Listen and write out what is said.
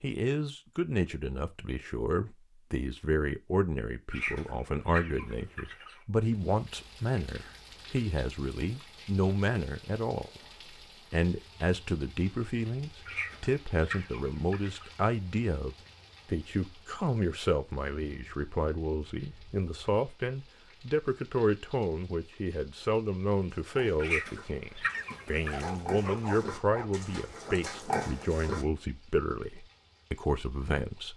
He is good-natured enough, to be sure. These very ordinary people often are good-natured. But he wants manner. He has really no manner at all. And as to the deeper feelings, Tip hasn't the remotest idea of. "Pete, you calm yourself, my liege," replied Wolsey, in the soft and deprecatory tone which he had seldom known to fail with the king. "Vain woman, your pride will be abased," rejoined Wolsey bitterly. In the course of events,